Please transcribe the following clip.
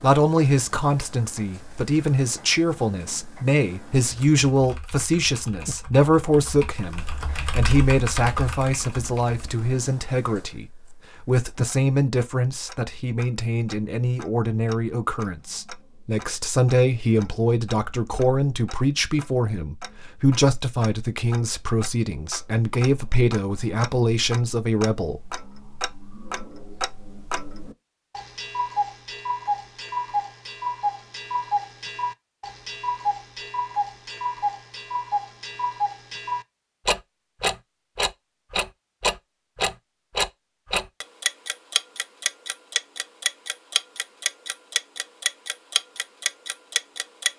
Not only his constancy, but even his cheerfulness, nay, his usual facetiousness, never forsook him, and he made a sacrifice of his life to his integrity, with the same indifference that he maintained in any ordinary occurrence. Next Sunday he employed Dr. Koren to preach before him, who justified the king's proceedings, and gave Pedo the appellations of a rebel.